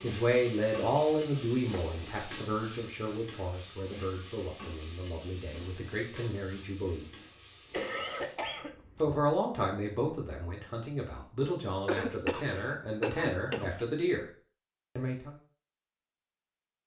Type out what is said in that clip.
His way led all in the dewy morn, past the verge of Sherwood Forest, where the birds were welcoming the lovely day with the great and merry jubilee. So for a long time, they both of them went hunting about, Little John after the tanner, and the tanner after the deer.